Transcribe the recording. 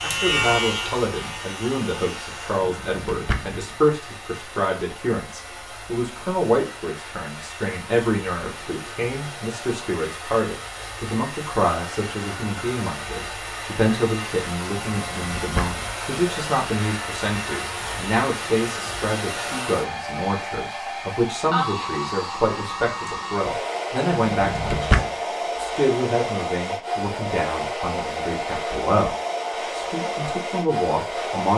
After the Battle of Culloden had ruined the hopes of Charles Edward and dispersed his prescribed adherents, it was Colonel Whitefoot's turn to strain every nerve to obtain Mr. Stewart's pardon. With a muffled cry, such as a human being might give, she bent over the kitten, looking into him with a moan. The ditch has not been used for centuries, and now its base is spread with tea gardens and orchards, of which some of the trees are of quite respectable growth. Then I went back to the kitchen, stood without moving, looking down on the angry cat below. Stooped and took from the walk a